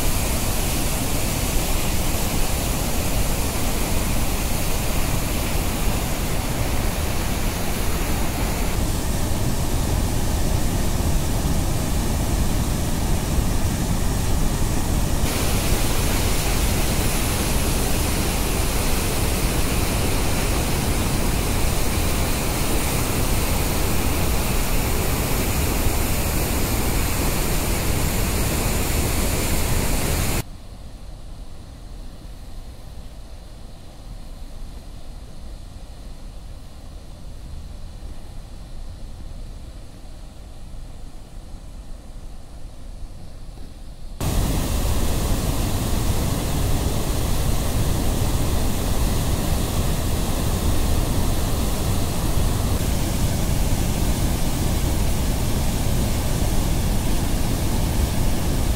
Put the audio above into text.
(no speech)